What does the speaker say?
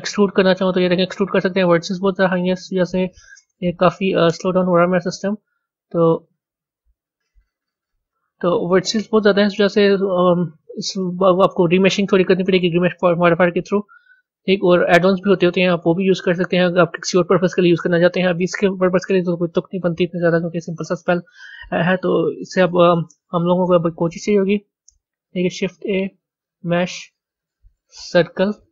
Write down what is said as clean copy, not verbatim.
Extrude करना चाहूँ तो ये देखें एक्सट्रूड कर सकते हैं। वर्टिसेस बहुत ज़्यादा हाई है, जैसे ये काफ़ी स्लो डाउन हो रहा है मेरा सिस्टम, तो वर्टिसेस बहुत ज़्यादा है, इस वजह से आपको रीमेशिंग थोड़ी करनी पड़ेगी रीमेश मॉडिफायर के थ्रू, ठीक। और एडॉन्स भी होते हैं, आप वो भी यूज़ कर सकते हैं अगर आप किसी और पर्पज़ के लिए यूज़ करना चाहते हैं। अभी इसके पर्पज़ के लिए तो कोई तुक नहीं बनती इतनी ज़्यादा, क्योंकि सिंपल सा स्पेल है। तो इससे अब हम लोगों को अब कोई चीज़ चाहिए होगी, ठीक है। शिफ्ट ए, मैश, सर्कल,